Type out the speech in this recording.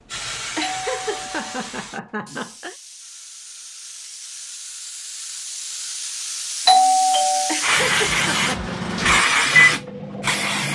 (no speech)